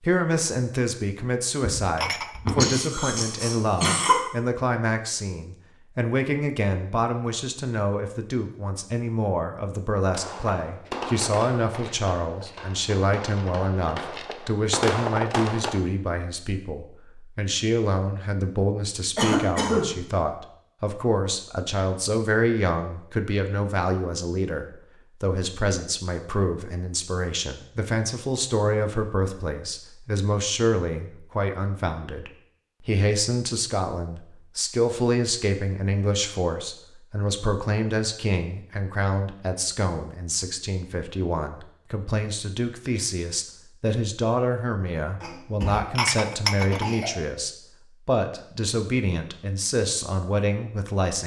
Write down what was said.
Pyramus and Thisbe commit suicide for disappointment in love in the climax scene, and waking again, Bottom wishes to know if the Duke wants any more of the burlesque play. She saw enough of Charles, and she liked him well enough to wish that he might do his duty by his people, and she alone had the boldness to speak out what she thought. Of course, a child so very young could be of no value as a leader, though his presence might prove an inspiration. The fanciful story of her birthplace is most surely quite unfounded. He hastened to Scotland, skillfully escaping an English force, and was proclaimed as king and crowned at Scone in 1651. Complains to Duke Theseus that his daughter Hermia will not consent to marry Demetrius, but, disobedient, insists on wedding with Lysander.